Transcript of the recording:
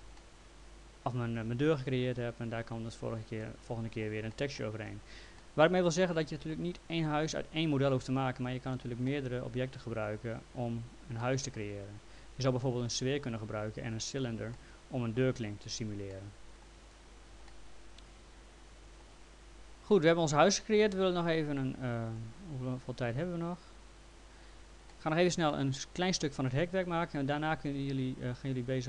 Of mijn deur gecreëerd heb. En daar kan dus volgende keer weer een texture overheen. Waar ik mee wil zeggen dat je natuurlijk niet één huis uit één model hoeft te maken. Maar je kan natuurlijk meerdere objecten gebruiken om een huis te creëren. Je zou bijvoorbeeld een sfeer kunnen gebruiken en een cilinder om een deurklink te simuleren. Goed, we hebben ons huis gecreëerd. We willen nog even hoeveel tijd hebben we nog? Ik ga nog even snel een klein stuk van het hek wegmaken. En daarna gaan jullie bezig